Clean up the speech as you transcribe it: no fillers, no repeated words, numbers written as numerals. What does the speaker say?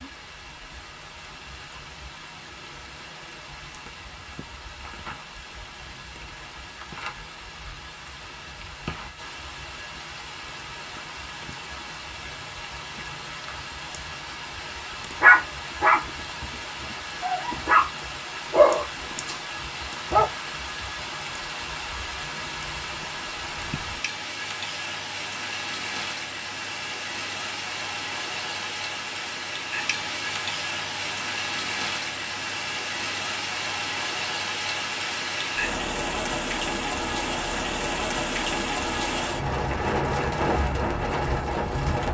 (no speech)